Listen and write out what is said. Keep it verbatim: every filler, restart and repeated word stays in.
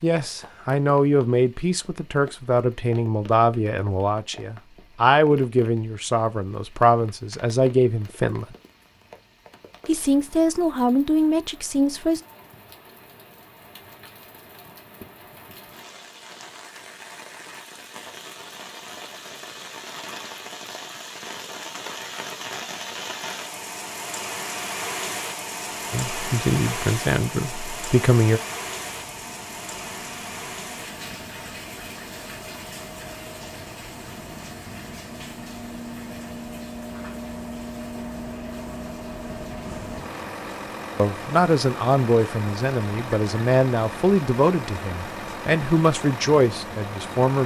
Yes, I know you have made peace with the Turks without obtaining Moldavia and Wallachia. I would have given your sovereign those provinces, as I gave him Finland. He thinks there is no harm in doing magic things for his... Continued Prince Andrew, becoming your... not as an envoy from his enemy, but as a man now fully devoted to him, and who must rejoice at his former